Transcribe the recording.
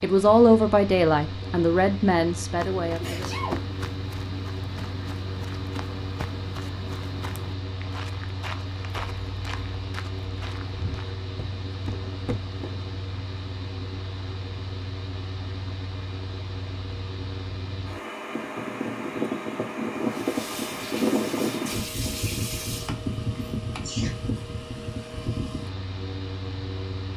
It was all over by daylight, and the red men sped away up the hill.